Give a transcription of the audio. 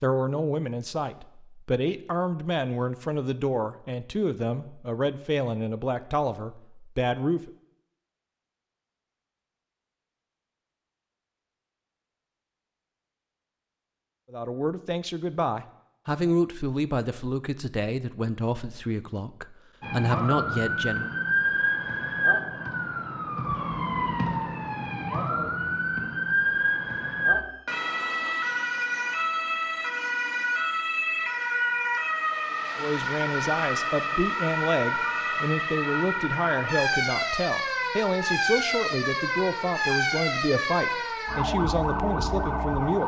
There were no women in sight, but 8 armed men were in front of the door, and 2 of them, a red Phelan and a black Tolliver, bade Rufus. Without a word of thanks or goodbye. Having wrote fully by the felucca today that went off at 3 o'clock, and have not yet Boys ran his eyes up boot and leg, and if they were lifted higher, Hale could not tell. Hale answered so shortly that the girl thought there was going to be a fight, and she was on the point of slipping from the mule.